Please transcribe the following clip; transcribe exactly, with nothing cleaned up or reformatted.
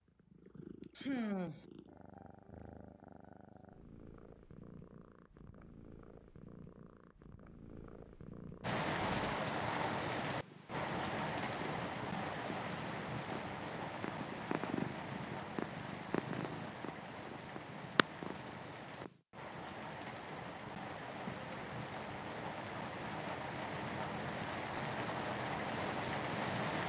Hmm.